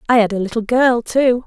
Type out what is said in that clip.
I had a little girl too.